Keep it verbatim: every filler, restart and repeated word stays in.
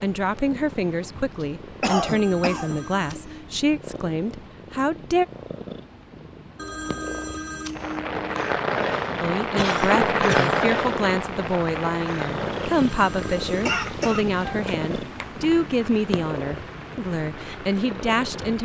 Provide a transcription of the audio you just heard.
and dropping her fingers quickly and turning away from the glass, she exclaimed, "How dare—" in a breath, with a fearful glance at the boy lying there. "Come, Papa Fisher," holding out her hand, "do give me the honour." And he dashed into